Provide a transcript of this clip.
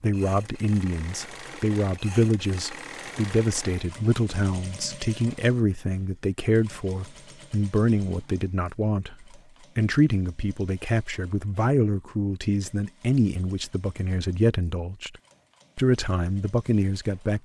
They robbed Indians. They robbed villages. They devastated little towns, taking everything that they cared for and burning what they did not want, and treating the people they captured with viler cruelties than any in which the buccaneers had yet indulged. After a time, the buccaneers got back